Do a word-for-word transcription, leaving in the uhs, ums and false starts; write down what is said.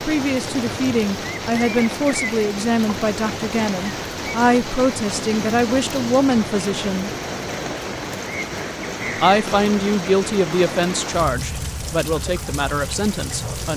Previous to the feeding, I had been forcibly examined by Doctor Gannon, I protesting that I wished a woman physician. I find you guilty of the offense charged, but will take the matter of sentence